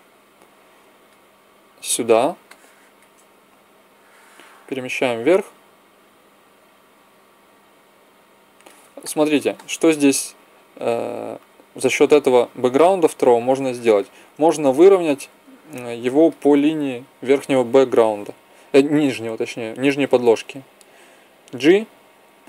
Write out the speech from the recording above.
сюда. Перемещаем вверх. Смотрите, что здесь за счет этого бэкграунда второго можно сделать. Можно выровнять его по линии верхнего бэкграунда. Нижнего, точнее, нижней подложки. G.